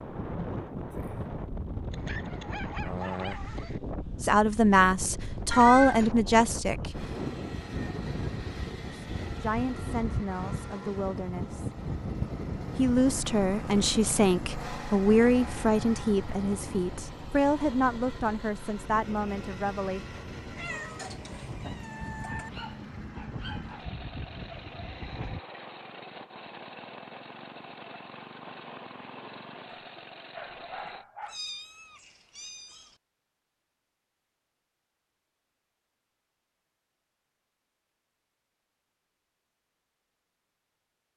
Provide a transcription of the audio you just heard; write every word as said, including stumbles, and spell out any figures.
Uh, out of the mass, tall and majestic. Giant sentinels of the wilderness. He loosed her, and she sank, a weary, frightened heap at his feet. Frail had not looked on her since that moment of revelation.